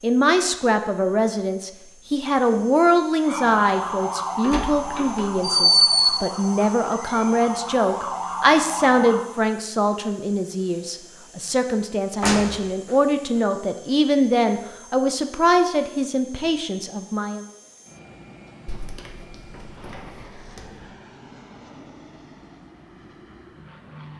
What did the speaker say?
In my scrap of a residence, he had a worldling's eye for its futile conveniences, but never a comrade's joke. I sounded Frank Saltram in his ears, a circumstance I mentioned in order to note that even then I was surprised at his impatience of my...